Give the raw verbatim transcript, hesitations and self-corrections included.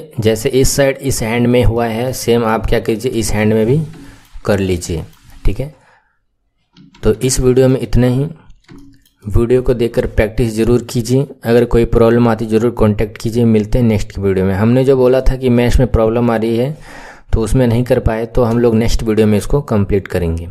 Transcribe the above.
जैसे इस साइड इस हैंड में हुआ है, सेम आप क्या कीजिए इस हैंड में भी कर लीजिए। ठीक है, तो इस वीडियो में इतना ही। वीडियो को देखकर प्रैक्टिस ज़रूर कीजिए। अगर कोई प्रॉब्लम आती ज़रूर कांटेक्ट कीजिए। मिलते हैं नेक्स्ट की वीडियो में। हमने जो बोला था कि मैथ्स में प्रॉब्लम आ रही है तो उसमें नहीं कर पाए, तो हम लोग नेक्स्ट वीडियो में इसको कंप्लीट करेंगे।